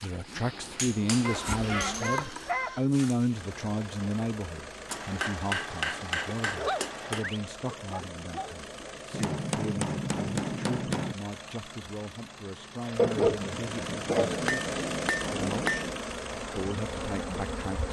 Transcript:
There are tracks through the endless mallee scrub, only known to the tribes in the neighbourhood, and a few half-castes as well, that have been stockriding about them. Fearing that troopers might just as well hunt for a stray herd in the desert, they will have to take backtracks